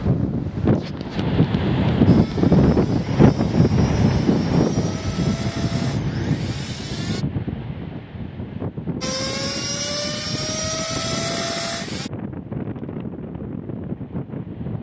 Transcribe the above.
(no speech)